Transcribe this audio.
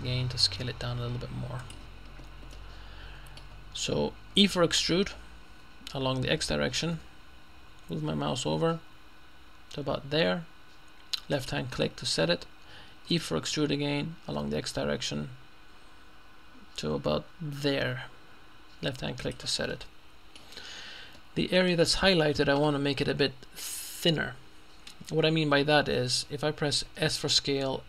Again, to scale it down a little bit more. So E for extrude along the X direction. Move my mouse over to about there. Left hand click to set it. E for extrude again along the X direction to about there. Left hand click to set it. The area that's highlighted, I want to make it a bit thinner. What I mean by that is if I press S for scale,